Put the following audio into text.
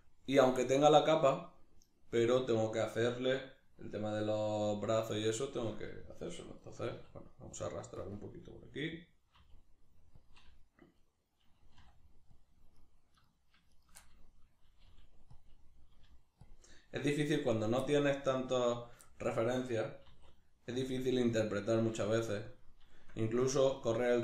Y aunque tenga la capa, pero tengo que hacerle el tema de los brazos y eso, tengo que hacérselo. Entonces, bueno, vamos a arrastrar un poquito por aquí. Es difícil cuando no tienes tantas referencias, es difícil interpretar muchas veces. Incluso correr el